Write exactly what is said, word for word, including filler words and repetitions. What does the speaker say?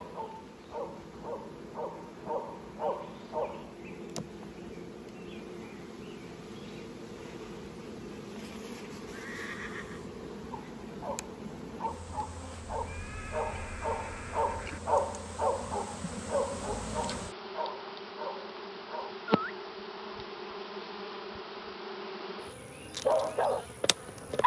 (no speech)